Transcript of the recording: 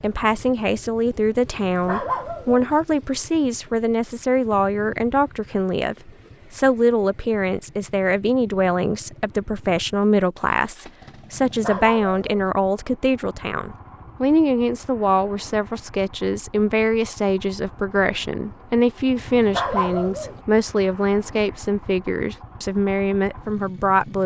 and passing hastily through the town, one hardly perceives where the necessary lawyer and doctor can live. So little appearance is there of any dwellings of the professional middle class, such as abound in our old cathedral town. Leaning against the wall were several sketches in various stages of progression, and a few finished paintings, mostly of landscapes and figures of merriment from her bright blue